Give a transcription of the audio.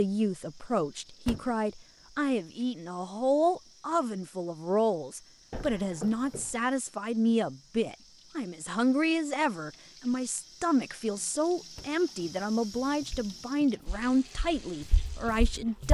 the youth approached, he cried, "I have eaten a whole oven full of rolls, but it has not satisfied me a bit. I am as hungry as ever, and my stomach feels so empty that I'm obliged to bind it round tightly, or I should die."